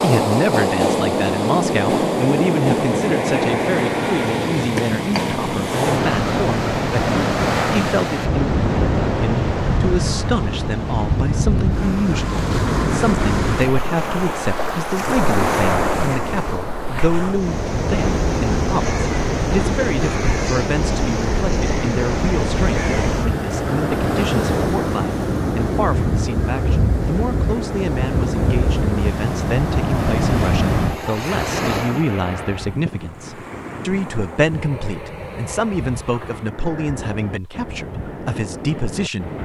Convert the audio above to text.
He had never danced like that in Moscow, and would even have considered such a very free and easy manner improper for a bad form. But he felt it in him to astonish them all by something unusual, something they would have to accept as the regular thing in the capital, though new thing in the province. It is very difficult for events to be reflected in their real strength and completeness amid the conditions of court life, and far from the scene of action. The more closely a man was engaged in the events then taking place in Russia, the less did he realize their significance. History to have been complete, and some even spoke of Napoleon's having been captured, of his deposition